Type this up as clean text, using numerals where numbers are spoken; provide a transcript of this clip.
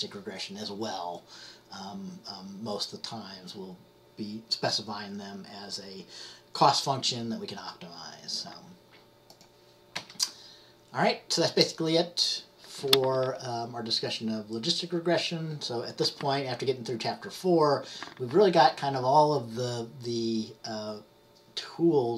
regression as well. Most of the times we'll be specifying them as a cost function that we can optimize. Alright, so that's basically it for our discussion of logistic regression. So at this point, after getting through chapter 4, we've really got kind of all of the tools